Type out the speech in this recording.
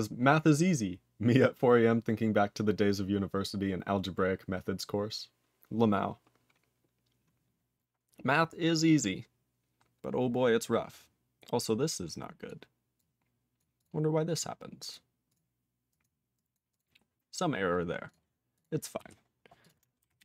Math is easy. Me at 4 AM thinking back to the days of university and algebraic methods course. Lamau. Math is easy, but oh boy, it's rough. Also, this is not good. Wonder why this happens. Some error there. It's fine.